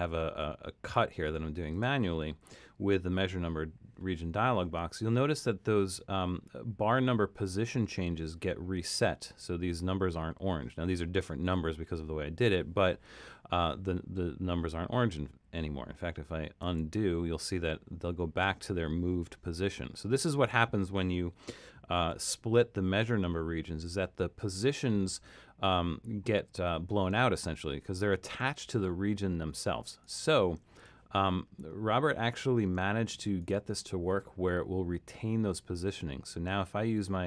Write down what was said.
have a cut here that I'm doing manually with the measure number region dialog box, you'll notice that those bar number position changes get reset, so these numbers aren't orange. Now these are different numbers because of the way I did it, but the numbers aren't orange anymore. In fact, if I undo, you'll see that they'll go back to their moved position. So this is what happens when you split the measure number regions, is that the positions get blown out essentially because they're attached to the region themselves. So Robert actually managed to get this to work where it will retain those positionings. So now if I use my